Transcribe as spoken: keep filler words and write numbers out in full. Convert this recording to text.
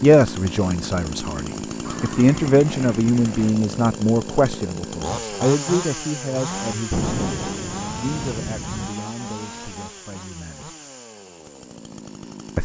Yes, rejoined Cyrus Harding. If the intervention of a human being is not more questionable to us, I agree that he has at his disposal means of action beyond those possessed by humanity.